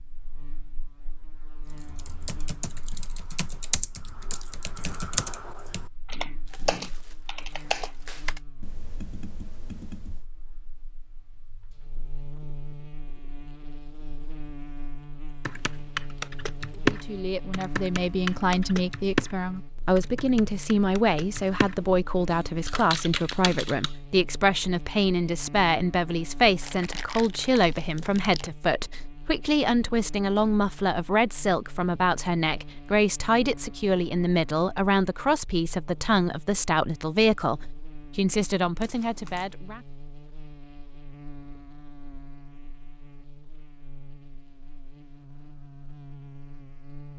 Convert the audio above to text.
Too late whenever they may be inclined to make the experiment. I was beginning to see my way, so had the boy called out of his class into a private room. The expression of pain and despair in Beverly's face sent a cold chill over him from head to foot. Quickly untwisting a long muffler of red silk from about her neck, Grace tied it securely in the middle, around the crosspiece of the tongue of the stout little vehicle. She insisted on putting her to bed.